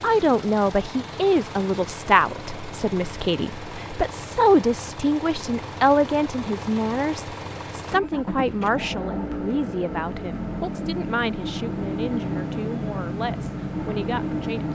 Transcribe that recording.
"I don't know but he is a little stout," said Miss Katy, "but so distinguished and elegant in his manners; something quite martial and breezy about him. Folks didn't mind his shooting an Injun or two, more or less, when he got the chance.